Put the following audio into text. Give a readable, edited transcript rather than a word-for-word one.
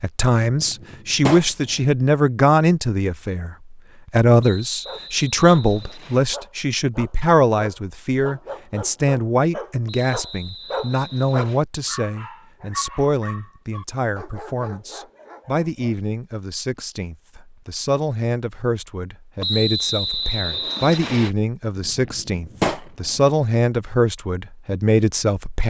At times she wished that she had never gone into the affair. At others she trembled lest she should be paralyzed with fear and stand white and gasping, not knowing what to say, and spoiling the entire performance. By the evening of the 16th, the subtle hand of Hurstwood had made itself apparent.